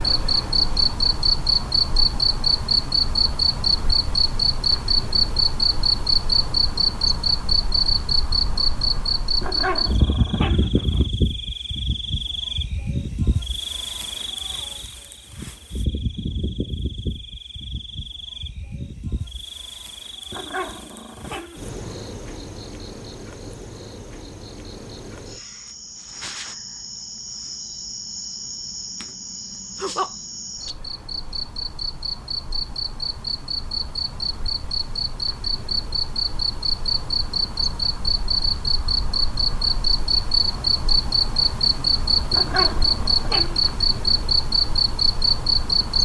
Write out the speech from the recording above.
(no speech)